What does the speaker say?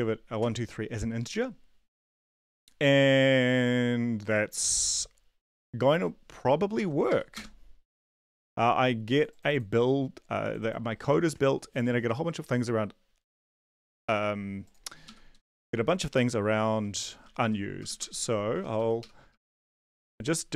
give it a 1, 2, 3 as an integer. And that's going to probably work. I get a build, my code is built, and then I get a whole bunch of things around, unused. So I'll just